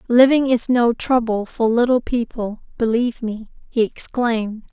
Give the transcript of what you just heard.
"Living is no trouble for little people, believe me," he exclaimed.